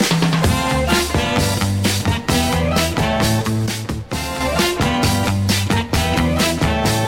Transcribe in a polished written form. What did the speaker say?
(no speech)